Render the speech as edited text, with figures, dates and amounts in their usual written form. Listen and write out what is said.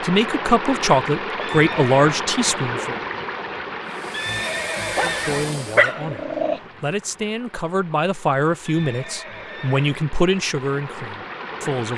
To make a cup of chocolate, grate a large teaspoonful. Boiling water on it. Let it stand covered by the fire a few minutes, when you can put in sugar and cream.